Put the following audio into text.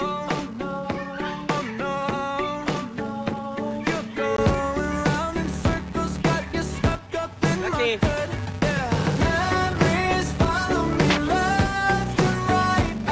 (no speech)